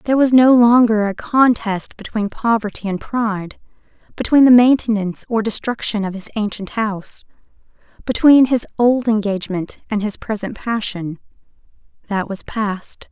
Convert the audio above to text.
There was no longer a contest between poverty and pride, between the maintenance or destruction of his ancient house, between his old engagement and his present passion. That was past.